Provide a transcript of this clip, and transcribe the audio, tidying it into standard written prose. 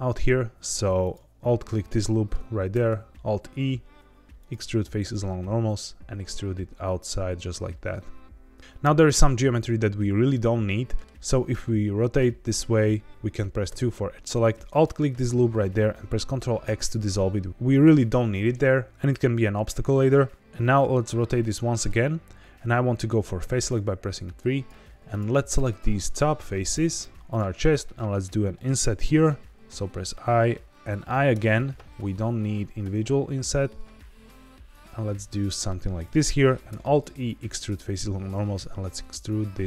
out here. So Alt-click this loop right there, Alt-E, extrude faces along normals, and extrude it outside just like that. Now there is some geometry that we really don't need. So if we rotate this way, we can press 2 for it. Select Alt-click this loop right there and press Ctrl-X to dissolve it. We really don't need it there, and it can be an obstacle later. And now let's rotate this once again. And I want to go for face select by pressing 3. And let's select these top faces on our chest, and let's do an inset here. So press I and I again. We don't need individual inset. And let's do something like this here, and Alt-E, extrude faces along normals, and let's extrude this